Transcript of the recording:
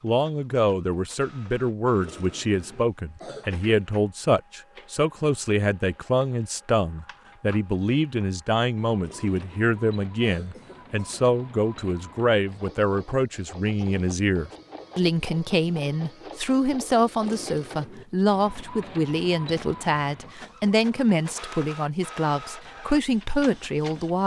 Long ago there were certain bitter words which she had spoken, and he had told such. So closely had they clung and stung, that he believed in his dying moments he would hear them again, and so go to his grave with their reproaches ringing in his ears. Lincoln came in, threw himself on the sofa, laughed with Willie and little Tad, and then commenced pulling on his gloves, quoting poetry all the while.